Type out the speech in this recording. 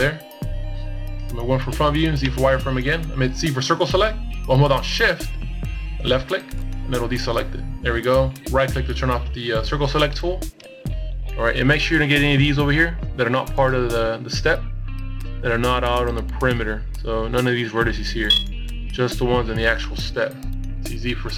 there. I'm going to run from front view and Z for wireframe again. I'm going to Z for circle select. I'll hold down shift, left click, and it'll deselect it. There we go. Right click to turn off the circle select tool. Alright, and make sure you don't get any of these over here that are not part of the step, that are not out on the perimeter. So none of these vertices here, just the ones in the actual step. Z for